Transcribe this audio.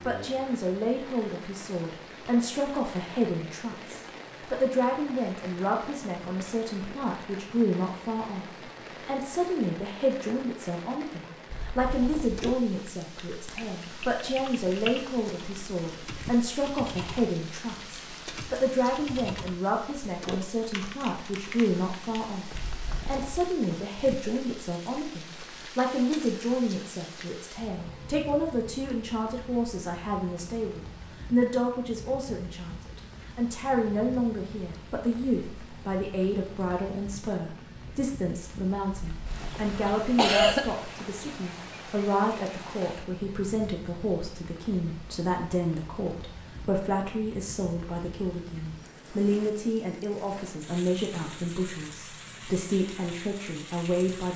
But Chianzo laid hold of his sword and struck off a head in trice. But the dragon went and rubbed his neck on a certain plant which grew not far off, and suddenly the head joined itself on again, like a lizard joining itself to its tail. But Chianzo laid hold of his sword and struck off a head in trice. But the dragon went and rubbed his neck on a certain plant which grew not far off, and suddenly the head joined itself on again, like a lizard joining itself to its tail. Take one of the 2 enchanted horses I have in the stable, and the dog which is also enchanted, and tarry no longer here. But the youth, by the aid of bridle and spur, distanced the mountain, and galloping without stop to the city, arrived at the court, where he presented the horse to the king. To that den the court, where flattery is sold by the kilderkin, malignity and ill offices are measured out in bushels, deceit and treachery are weighed by